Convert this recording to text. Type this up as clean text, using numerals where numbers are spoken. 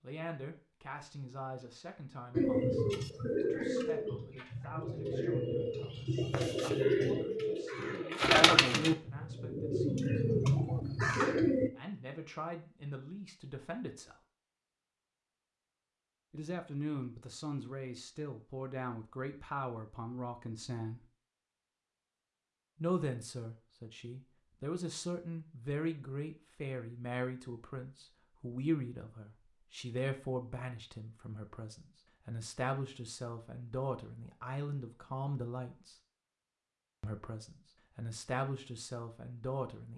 Leander, casting his eyes a second time upon the sea, drew speckled with 1,000 extraordinary colours. An aspect that seemed more complete, and never tried in the least to defend itself. It is afternoon, but the sun's rays still pour down with great power upon rock and sand. "Know then, sir," said she, "there was a certain very great fairy married to a prince, who wearied of her. She therefore banished him from her presence, and established herself and daughter in the island of calm delights.